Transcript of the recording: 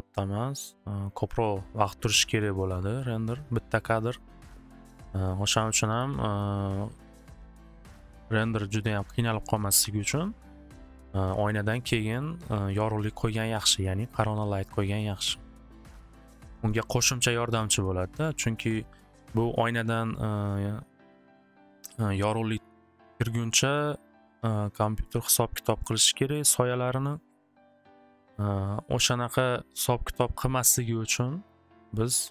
emas, ko'proq vaqt turishi kerak bo'ladi render bitta kadr. O'shaning uchun ham render juda ham qiynalib qolmasligi uchun oynadan keyin yorug'lik qo'ygan yaxshi, ya'ni Corona Light qo'ygan yaxshi. Unga qo'shimcha yordamchi bo'ladi, chunki bu oynadan yorug'lik kirguncha kompyuter hisob-kitob qilishi kerak soyalarini. O'shanaqa hisob-kitob qilmasligi uchun biz